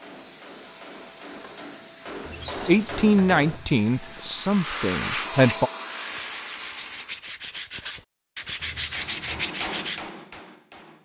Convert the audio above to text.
1819 something had